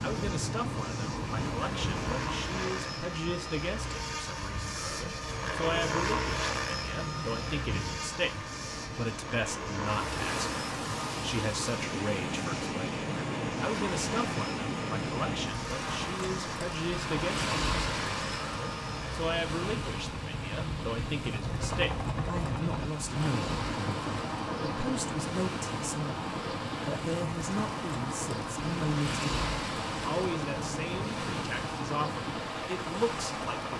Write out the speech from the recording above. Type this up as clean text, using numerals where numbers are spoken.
I was going to stuff one of them with my collection, but she is prejudiced against it for some reason or other. So I have relinquished the idea, though I think it is a mistake. But it's best not to ask her. She has such rage for explaining it. I was going to stuff one of them with my collection, but she is prejudiced against it for some reason or other. So I have relinquished the idea, though I think it is a mistake. I have not lost memory. The post was late this morning, but there has not been since a moment ago. Always that same pretext is offered. It looks like the